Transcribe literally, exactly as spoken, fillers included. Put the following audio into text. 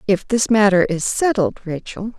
If this matter is settled, Rachel,